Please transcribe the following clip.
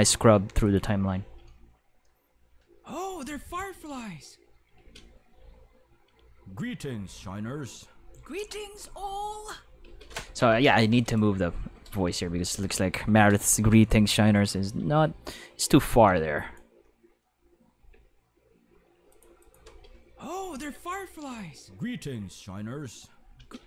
I scrubbed through the timeline. Oh, they're fireflies! Greetings, Shiners. Greetings, all! So yeah, I need to move the voice here because it looks like Marith's greetings, Shiners is not... It's too far there. Oh, they're fireflies! Greetings, Shiners.